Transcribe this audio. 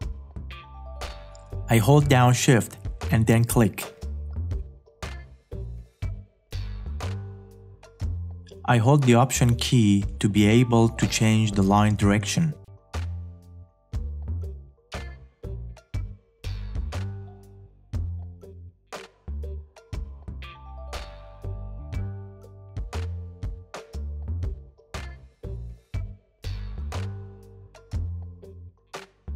I hold down Shift and then click. I hold the Option key to be able to change the line direction.